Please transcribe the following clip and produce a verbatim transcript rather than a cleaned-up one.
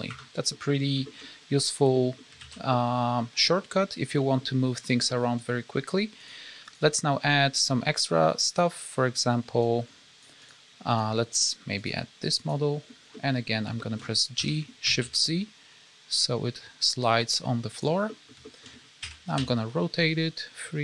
That's a pretty useful um, shortcut if you want to move things around very quickly. Let's now add some extra stuff. For example, uh, let's maybe add this model. And again, I'm going to press G, Shift Z, so it slides on the floor. I'm going to rotate it, free